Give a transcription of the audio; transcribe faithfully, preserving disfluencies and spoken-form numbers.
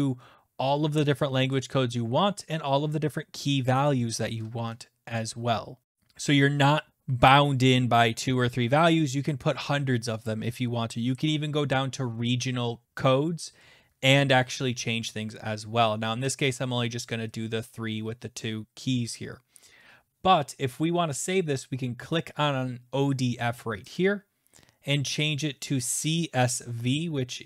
all of the different language codes you want and all of the different key values that you want as well. So you're not bound in by two or three values. You can put hundreds of them if you want to. You can even go down to regional codes and actually change things as well. Now, in this case, I'm only just going to do the three with the two keys here. But if we want to save this, we can click on an O D F right here and change it to C S V, which